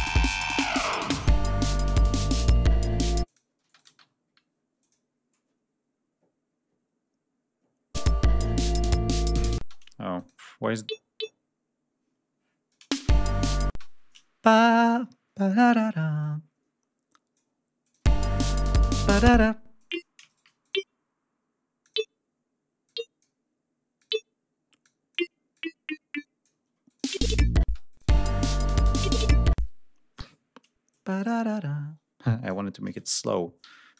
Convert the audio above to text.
Oh, why is... Ba ba da da da. Ba da da. Ba da da da. I wanted to make it slow,